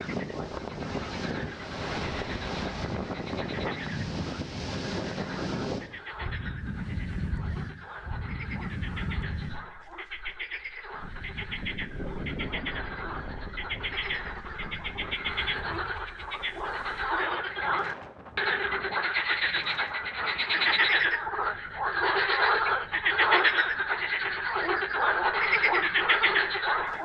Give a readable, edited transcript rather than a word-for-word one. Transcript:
(no speech)